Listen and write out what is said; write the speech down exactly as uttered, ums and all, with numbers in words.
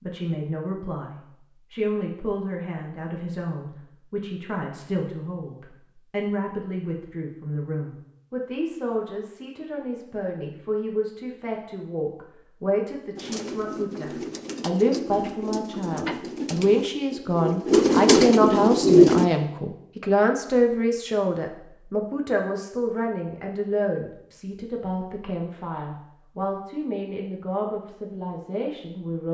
But she made no reply. She only pulled her hand out of his own, which he tried still to hold, and rapidly withdrew from the room. With these soldiers seated on his pony, for he was too fat to walk, waited the chief Maputa. I live but for my child, and when she is gone, I care not how soon I am caught. He glanced over his shoulder. Maputa was still running and alone, seated about the camp fire, while two men in the garb of civilization were